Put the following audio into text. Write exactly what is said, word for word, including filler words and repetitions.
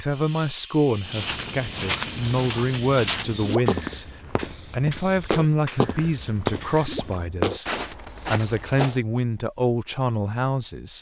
Clever my scorn hath scattered mouldering words to the wind. And if I have come like a besom to cross spiders, and as a cleansing wind to old charnel houses,